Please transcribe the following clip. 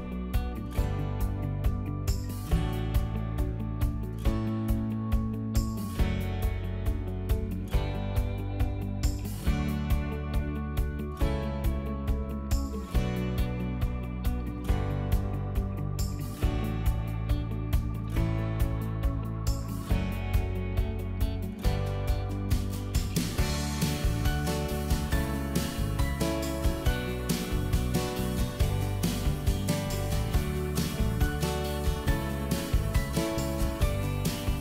(no speech)